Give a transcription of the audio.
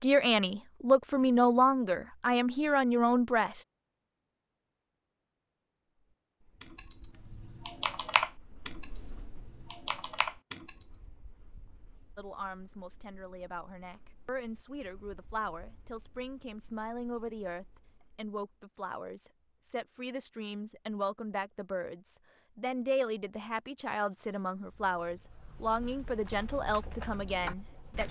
Dear Annie, look for me no longer. I am here on your own breast. Little arms most tenderly about her neck. Sweeter and sweeter grew the flower, till spring came smiling over the earth, and woke the flowers, set free the streams, and welcomed back the birds. Then daily did the happy child sit among her flowers, longing for the gentle elf to come again, that